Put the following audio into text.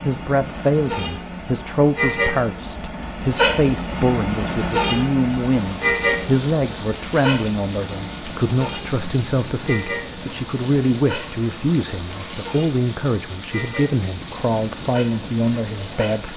His breath failed him, his throat was parched, his face burned as with the new wind. His legs were trembling under him. Could not trust himself to think that she could really wish to refuse him after all the encouragement she had given him. Crawled silently under his bed,